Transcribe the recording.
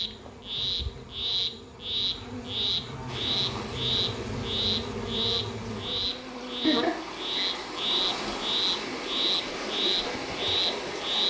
(no speech)